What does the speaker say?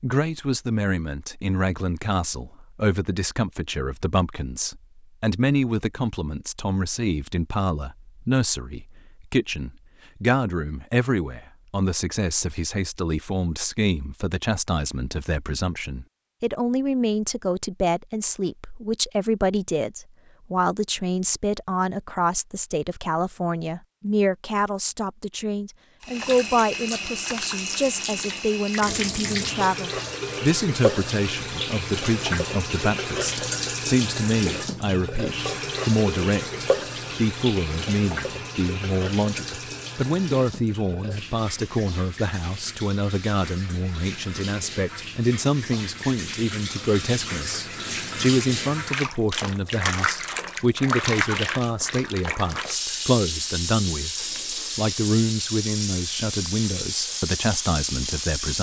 Great was the merriment in Raglan Castle over the discomfiture of the bumpkins, and many were the compliments Tom received in parlour, nursery, kitchen, guard-room, everywhere, on the success of his hastily formed scheme for the chastisement of their presumption. It only remained to go to bed and sleep, which everybody did, while the train sped on across the state of California. Mere cattle stop the trains and go by in a procession just as if they were not impeding travel. This interpretation of the preaching of the Baptist seems to me, I repeat, the more direct, the fuller of meaning, the more logical. But when Dorothy Vaughan had passed a corner of the house to another garden more ancient in aspect, and in some things quaint even to grotesqueness, she was in front of a portion of the house which indicated a far statelier past, closed and done with, like the rooms within those shuttered windows for the chastisement of their presumption.